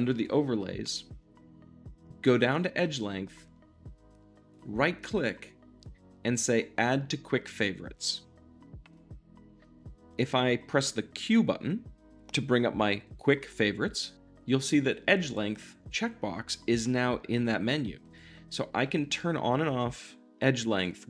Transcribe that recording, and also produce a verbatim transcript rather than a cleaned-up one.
under the overlays, go down to edge length, right click, and say add to quick favorites. If I press the Q button to bring up my quick favorites, you'll see that edge length checkbox is now in that menu. So I can turn on and off edge length